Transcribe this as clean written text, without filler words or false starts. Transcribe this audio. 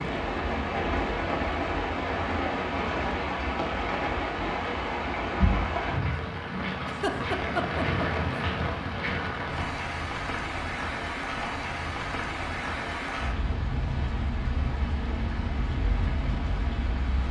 (no speech)